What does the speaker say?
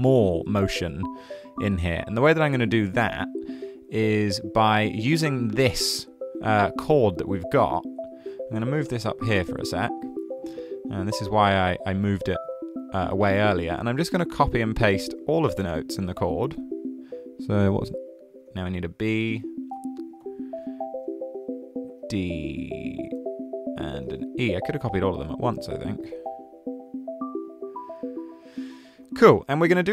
more motion in here. And the way that I'm going to do that is by using this chord that we've got. I'm going to move this up here for a sec. And this is why I moved it away earlier. And I'm just going to copy and paste all of the notes in the chord. So now I need a B, D, and an E. I could have copied all of them at once, I think. Cool, and we're going to do